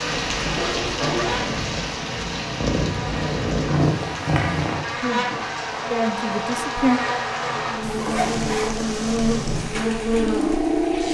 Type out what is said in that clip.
Going to the discipline.